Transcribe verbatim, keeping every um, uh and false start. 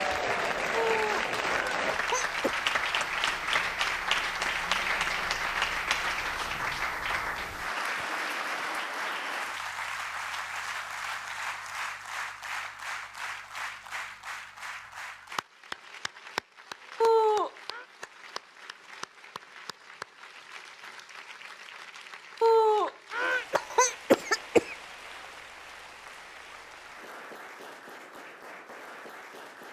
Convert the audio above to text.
(no speech)